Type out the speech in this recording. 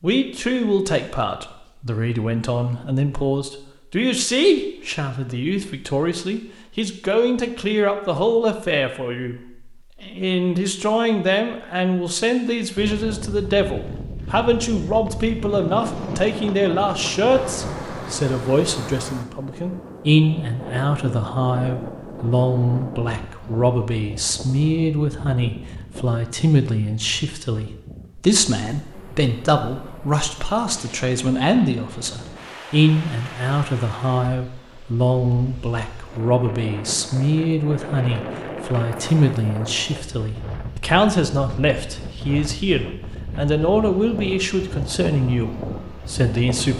We too will take part, the reader went on, and then paused. Do you see? Shouted the youth victoriously. He's going to clear up the whole affair for you, in destroying them, and will send these visitors to the devil. Haven't you robbed people enough, taking their last shirts? Said a voice addressing the publican. In and out of the hive, long black robber bees, smeared with honey, fly timidly and shiftily. This man, bent double, rushed past the tradesman and the officer. In and out of the hive, long black robber bees, smeared with honey, fly timidly and shiftily. The Count has not left, he is here, and an order will be issued concerning you, said the